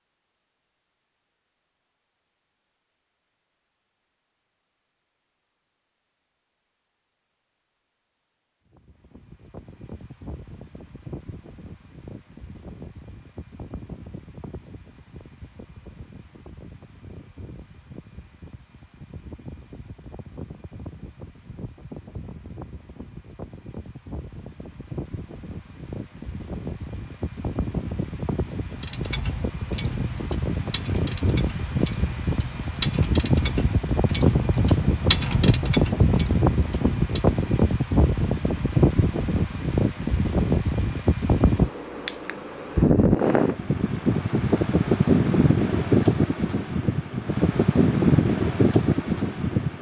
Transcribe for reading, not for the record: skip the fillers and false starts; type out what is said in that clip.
(no speech)